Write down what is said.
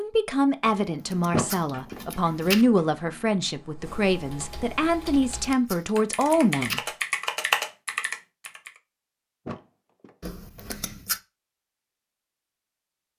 become evident to Marcella, upon the renewal of her friendship with the Cravens, that Anthony's temper towards all men